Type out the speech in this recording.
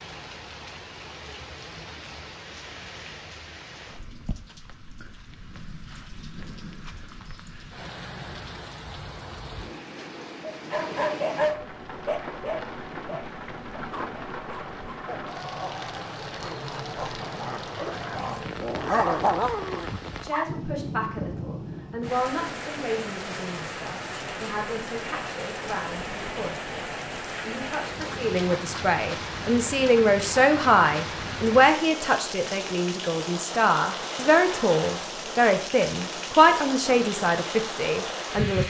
Chairs were pushed back a little, and while nuts and raisins were being discussed, they had also catches around the choruses. And he touched the ceiling with the spray, and the ceiling rose so high, and where he had touched it there gleamed a golden star. It was very tall, very thin, quite on the shady side of 50, and the